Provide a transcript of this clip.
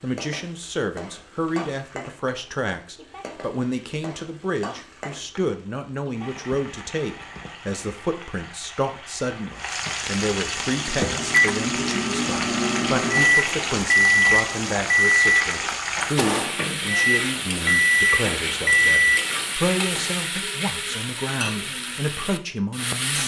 The magician's servants hurried after the fresh tracks, but when they came to the bridge, they stood not knowing which road to take, as the footprints stopped suddenly, and there were 3 paths for them to choose from. But he took the princes and brought them back to his sister, who, when she had eaten them, declared herself dead. "Throw yourself at once on the ground, and approach him on your knees,"